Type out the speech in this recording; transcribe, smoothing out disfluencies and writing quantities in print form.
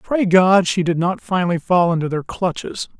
Pray God she did not finally fall into their clutches.